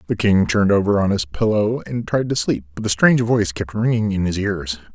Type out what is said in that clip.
The king turned over on his pillow and tried to sleep, but the strange voice kept ringing in his ears.